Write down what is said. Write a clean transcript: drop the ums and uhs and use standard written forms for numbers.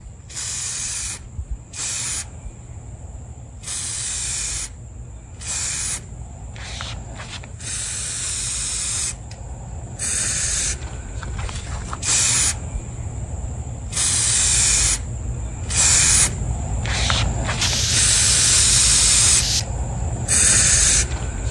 (no speech)